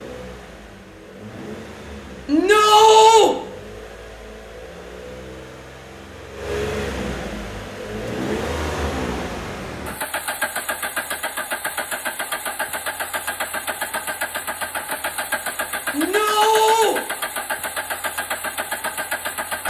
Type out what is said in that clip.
No! No!